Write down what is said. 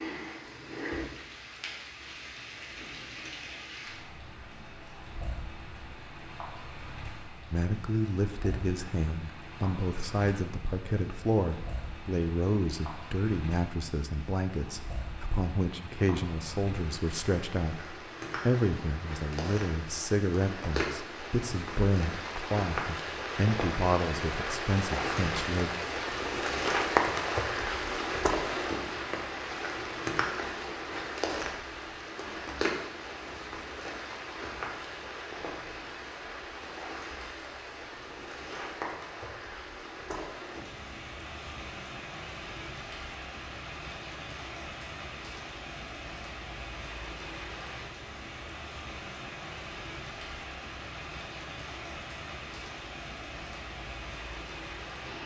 Magically lifted his hand. On both sides of the parquetted floor lay rows of dirty mattresses and blankets, upon which occasional soldiers were stretched out. Everywhere was a litter of cigarette butts, bits of bread, cloth, empty bottles with expensive French labels.